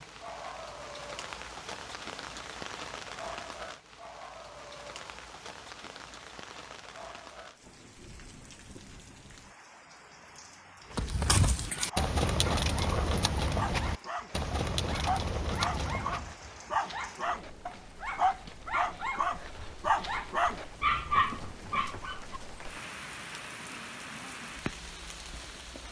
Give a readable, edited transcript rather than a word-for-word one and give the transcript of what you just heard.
(no speech)